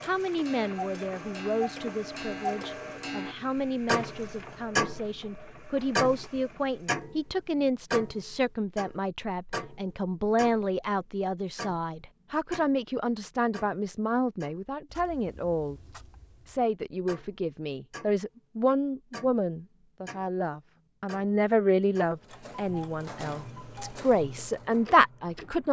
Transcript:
How many men were there who rose to this privilege? Of how many masters of conversation could he boast the acquaintance? He took an instant to circumvent my trap and come blandly out the other side. How could I make you understand about Miss Mildmay without telling it all? Say that you will forgive me. There is one woman that I love, and I never really loved anyone else. Grace, and that I could not